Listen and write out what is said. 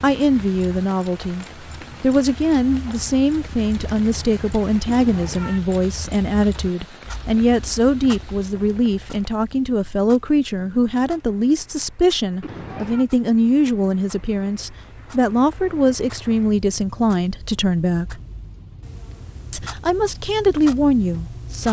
I envy you the novelty." There was again the same faint, unmistakable antagonism in voice and attitude, and yet so deep was the relief in talking to a fellow creature who hadn't the least suspicion of anything unusual in his appearance, that Lawford was extremely disinclined to turn back. "I must candidly warn you,"